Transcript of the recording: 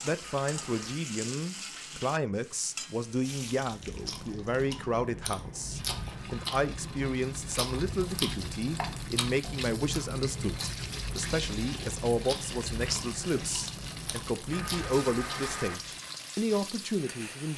That fine tragedian climax was the Iago to a very crowded house, and I experienced some little difficulty in making my wishes understood, especially as our box was next to Slips and completely overlooked the stage. Any opportunity to